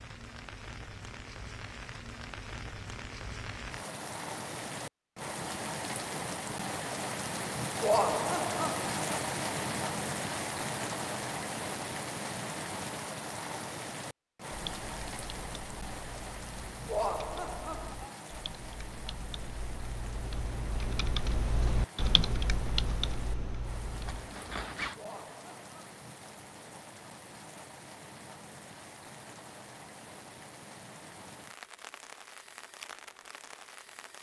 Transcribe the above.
(no speech)